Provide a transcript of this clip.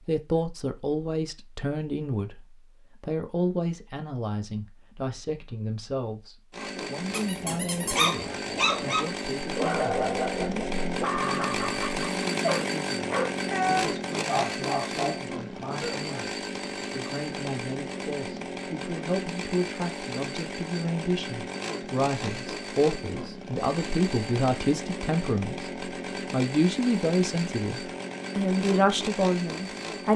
Their thoughts are always turned inward. They are always analyzing, dissecting themselves, wondering how they appear and what people the great magnetic force which will help you to attract the object of your ambition. Writers, authors, and other people with artistic temperaments are usually very sensitive. And we rushed upon him.